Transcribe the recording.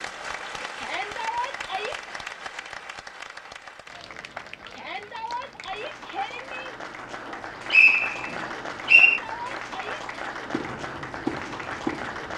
Are you kidding me?